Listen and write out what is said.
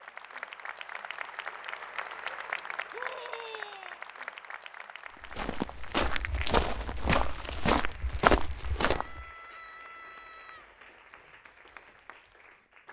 (no speech)